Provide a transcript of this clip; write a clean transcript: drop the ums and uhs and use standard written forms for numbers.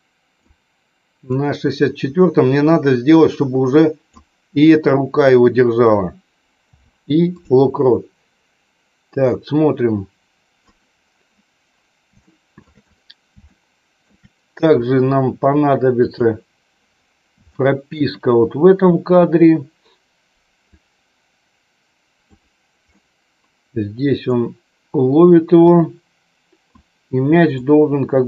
На 64-м мне надо сделать, чтобы уже и эта рука его держала. И локрот. Так, смотрим. Также нам понадобится прописка вот в этом кадре. Здесь он ловит его. И мяч должен как